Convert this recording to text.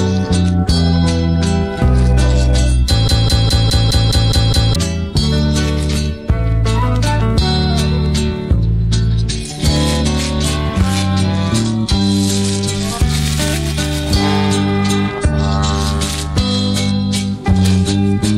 (no speech)